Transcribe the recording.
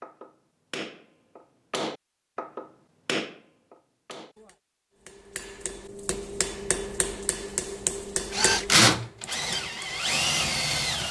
(no speech)